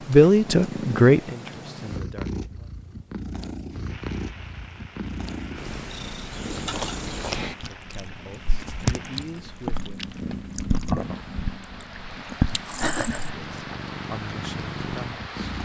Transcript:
Billy took great interest in the darky pup. With Kevin Holtz and the ease with which he was omniscient prowess.